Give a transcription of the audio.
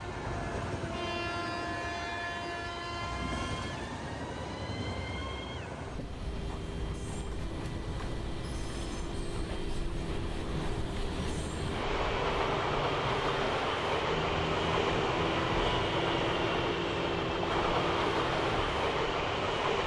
(no speech)